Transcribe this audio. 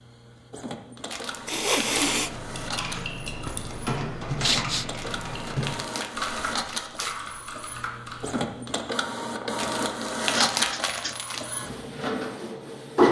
(no speech)